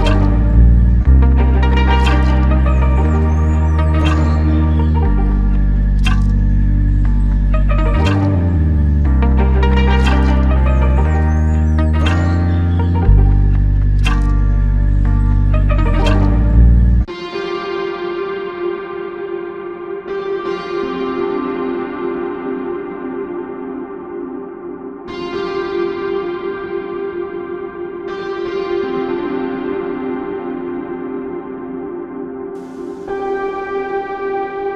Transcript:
(no speech)